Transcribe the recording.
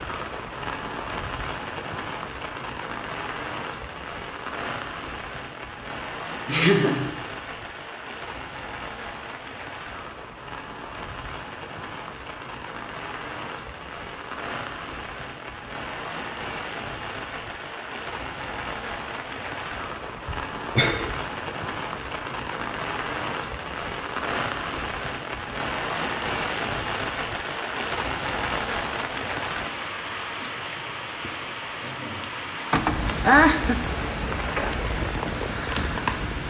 Ah!